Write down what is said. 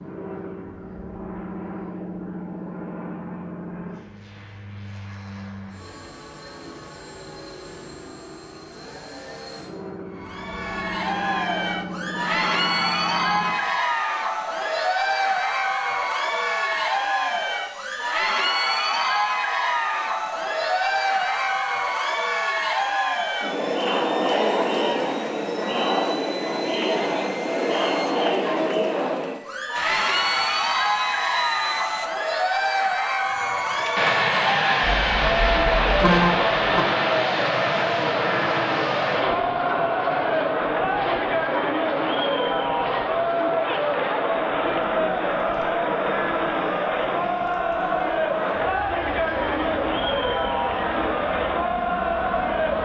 (no speech)